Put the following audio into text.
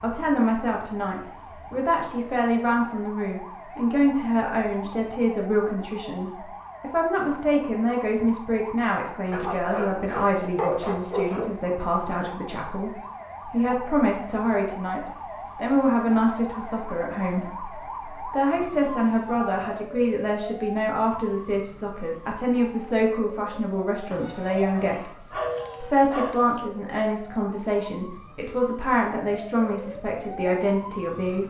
I'll tell her myself tonight." With that she fairly ran from the room, and going to her own, shed tears of real contrition. "If I'm not mistaken, there goes Miss Briggs now," exclaimed the girl who had been idly watching the students as they passed out of the chapel. "He has promised to hurry tonight. Then we will have a nice little supper at home." Their hostess and her brother had agreed that there should be no after-the-theatre suppers at any of the so-called fashionable restaurants for their young guests. Furtive glances and earnest conversation, it was apparent that they strongly suspected the identity of the